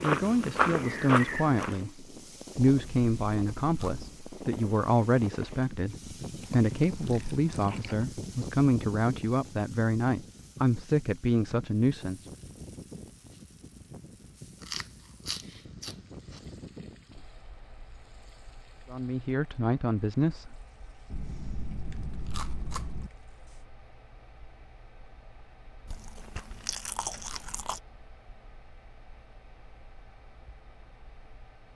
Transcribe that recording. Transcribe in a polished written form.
were going to steal the stones quietly. News came by an accomplice that you were already suspected, and a capable police officer was coming to rout you up that very night. I'm sick at being such a nuisance. On me here tonight on business?